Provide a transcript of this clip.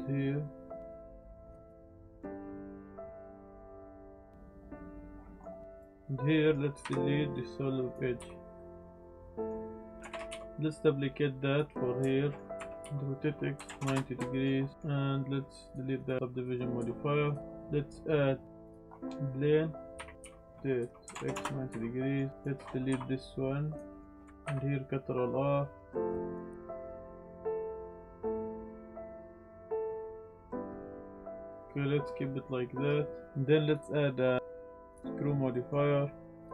2, 3. And here let's delete the solid edge. Let's duplicate that for here, rotate X 90 degrees, and let's delete that subdivision modifier. Let's add plane, rotate X 90 degrees. Let's delete this one, and here Ctrl R. Okay, let's keep it like that. And then let's add a screw modifier.